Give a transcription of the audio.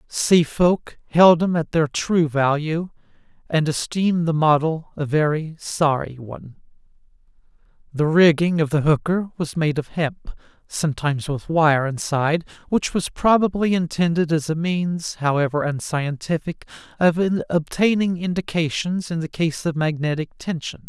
Seafolk held him at their true value, and esteemed the model a very sorry one. The rigging of the hooker was made of hemp, sometimes with wire inside, which was probably intended as a means, however unscientific, of obtaining indications in the case of magnetic tension.